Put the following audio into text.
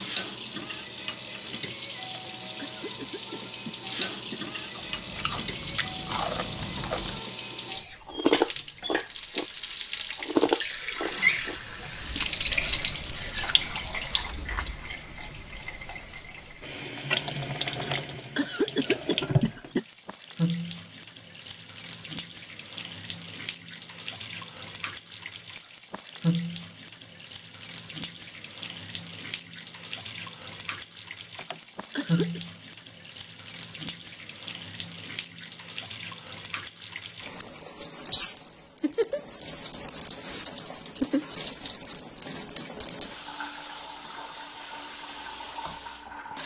(no speech)